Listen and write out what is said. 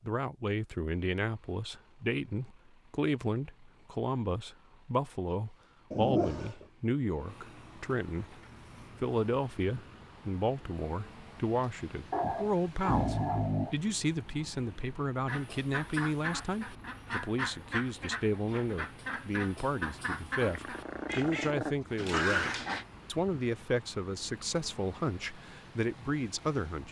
The route lay through Indianapolis, Dayton, Cleveland, Columbus, Buffalo, Albany, New York, Trenton, Philadelphia, and Baltimore to Washington. We're old pals. Did you see the piece in the paper about him kidnapping me last time? The police accused the stablemen of being parties to the theft, in which I think they were right. It's one of the effects of a successful hunch that it breeds other hunches.